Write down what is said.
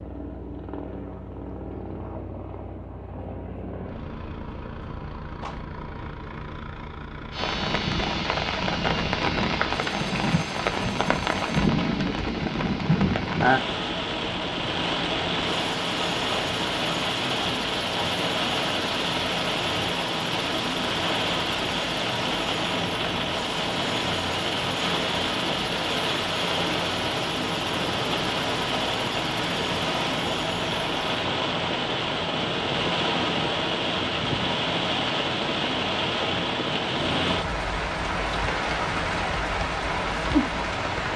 (no speech)